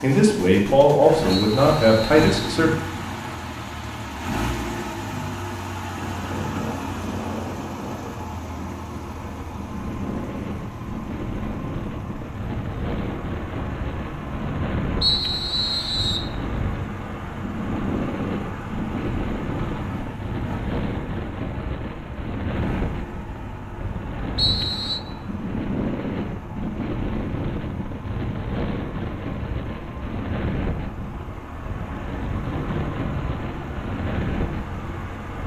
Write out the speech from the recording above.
In this way, Paul also would not have Titus serve.